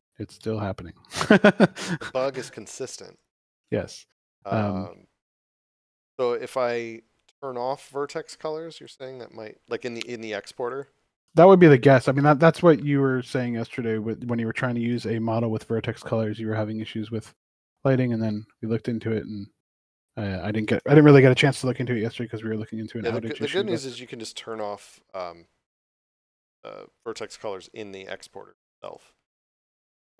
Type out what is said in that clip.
It's still happening. The bug is consistent. Yes. So if I turn off vertex colors, you're saying that might, like in the exporter? That would be the guess. I mean, that's what you were saying yesterday when you were trying to use a model with vertex colors. You were having issues with lighting, and then we looked into it, and I didn't really get a chance to look into it yesterday because we were looking into an outage issue. The good news is you can just turn off vertex colors in the exporter itself.